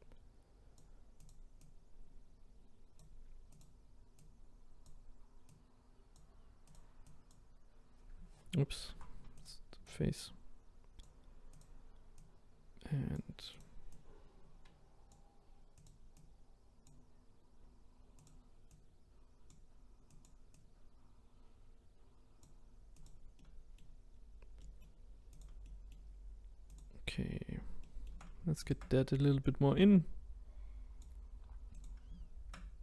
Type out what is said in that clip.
Oops, face. And okay, let's get that a little bit more in.